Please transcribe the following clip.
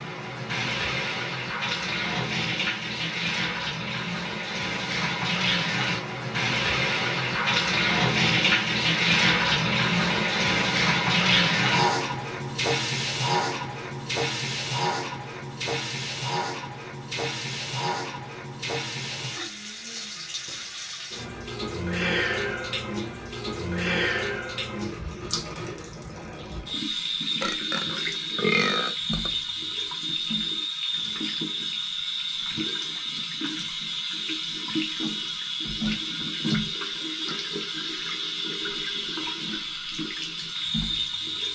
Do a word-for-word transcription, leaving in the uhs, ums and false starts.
(no speech)